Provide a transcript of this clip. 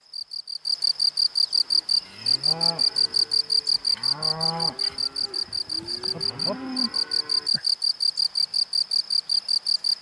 Hop, hop.